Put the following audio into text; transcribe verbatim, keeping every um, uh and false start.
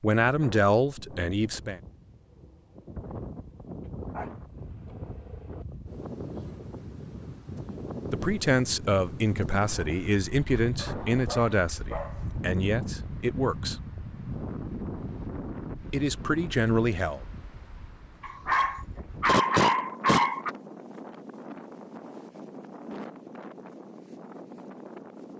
When Adam delved and Eve span. The pretense of incapacity is impudent in its audacity, and yet it works. It is pretty generally held